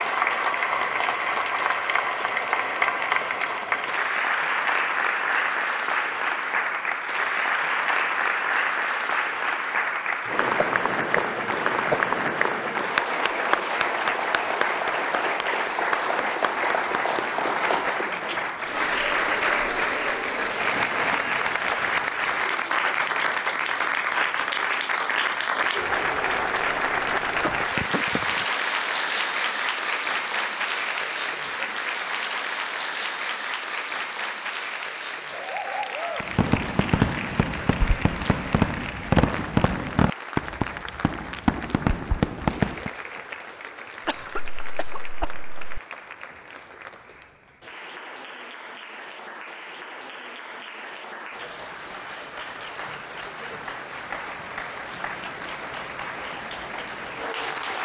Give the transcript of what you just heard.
(no speech)